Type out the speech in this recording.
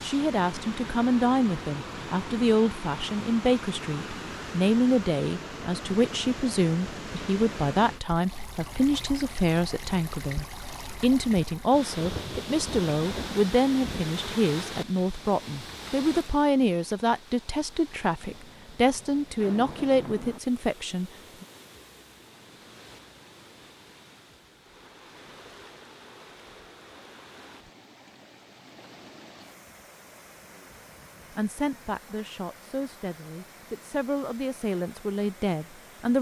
She had asked him to come and dine with them after the old fashion in Baker Street, naming a day as to which she presumed that he would by that time have finished his affairs at Tankerville, intimating also that Mr. Lowe would then have finished his at North Broughton. They were the pioneers of that detested traffic, destined to inoculate with its infection and sent back their shots so steadily that several of the assailants were laid dead, and the